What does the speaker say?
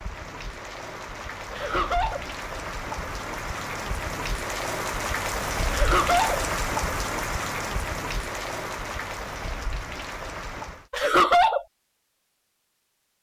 (no speech)